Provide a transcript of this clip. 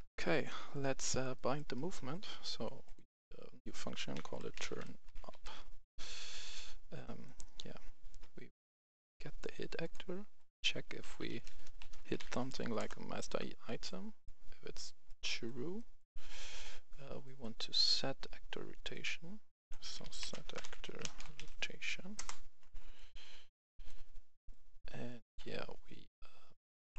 Okay, let's bind the movement. So new function, call it turn up. Yeah, we get the hit actor, check if we hit something like a master item. If it's true, we want to set actor rotation. So set actor rotation, and yeah, we